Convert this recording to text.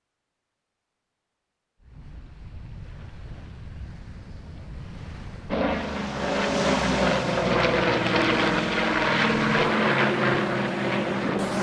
(no speech)